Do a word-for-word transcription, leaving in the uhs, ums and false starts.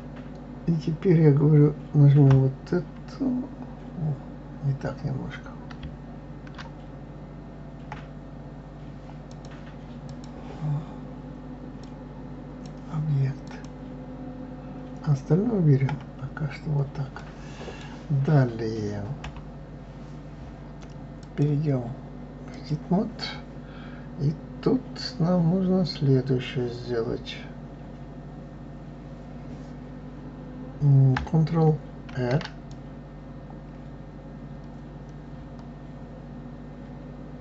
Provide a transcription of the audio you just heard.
И теперь я говорю, нажмем вот это. О, не так немножко. Объект. Остальное уберем. Пока что вот так. Далее. Перейдем в Edit Mode. И тут нам нужно следующее сделать. контрол эр.